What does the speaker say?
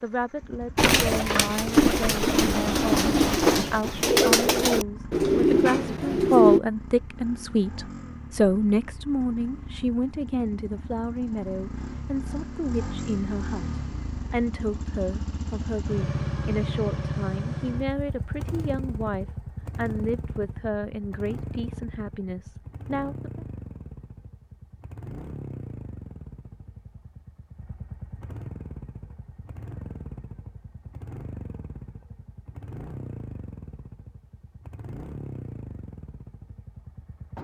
The rabbit led the way miles away from their home, out on the hills, where the grass grew tall and thick and sweet. So next morning she went again to the flowery meadow and sought the witch in her hut, and told her of her grief. In a short time he married a pretty young wife, and lived with her in great peace and happiness. Now